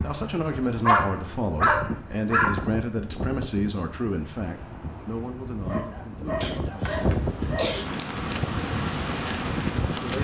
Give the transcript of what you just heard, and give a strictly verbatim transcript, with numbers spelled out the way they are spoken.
Now, such an argument is not hard to follow, and if it is granted that its premises are true in fact, no one will deny it.